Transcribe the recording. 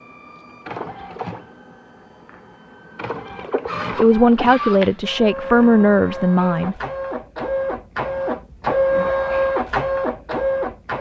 It was one calculated to shake firmer nerves than mine.